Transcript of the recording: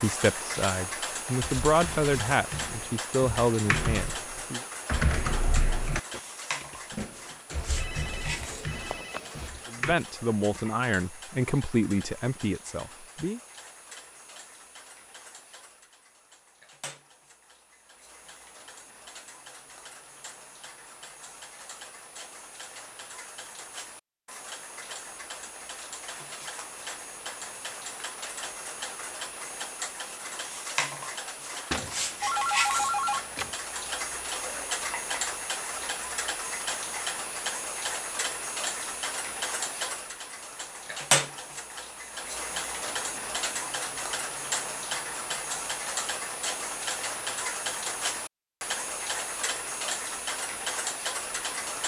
He stepped aside, and with the broad feathered hat, which he still held in his hand, vent to the molten iron and completely to empty itself.